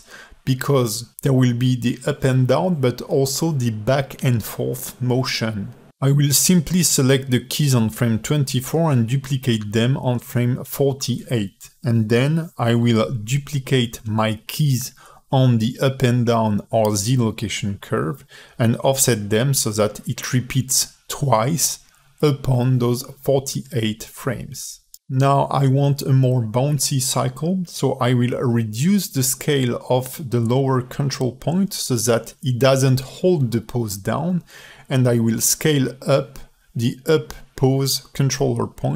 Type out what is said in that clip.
because there will be the up and down, but also the back and forth motion. I will simply select the keys on frame 24 and duplicate them on frame 48. And then I will duplicate my keys on the up and down or Z location curve and offset them so that it repeats twice upon those 48 frames. Now I want a more bouncy cycle, so I will reduce the scale of the lower control point so that it doesn't hold the pose down, and I will scale up the up pose controller point